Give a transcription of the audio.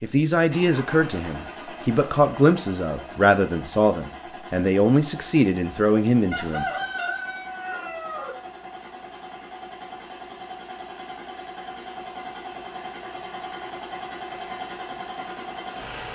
If these ideas occurred to him, he but caught glimpses of rather than saw them, and they only succeeded in throwing him into him.